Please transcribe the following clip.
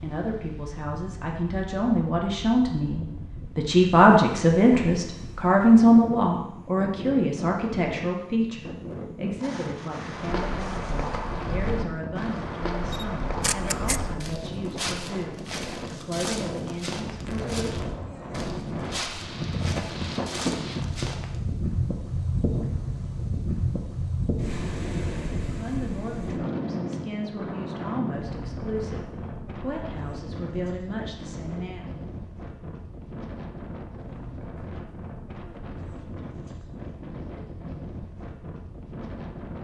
In other people's houses, I can touch only what is shown to me. The chief objects of interest, carvings on the wall, or a curious architectural feature, exhibited like the family garden. Berries are abundant during the summer, and are also much used for food. The clothing of the Indians and religion. Among the northern tribes, skins were used almost exclusively. Wet houses were built in much the same manner.